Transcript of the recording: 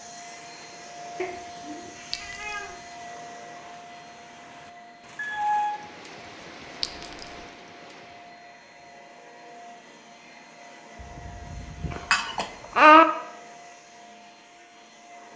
(no speech)